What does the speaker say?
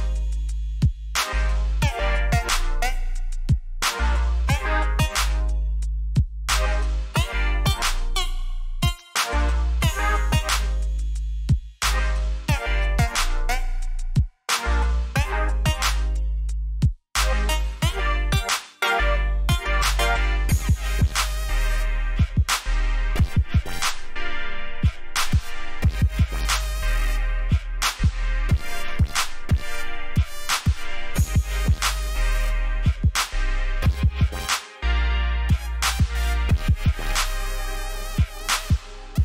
(no speech)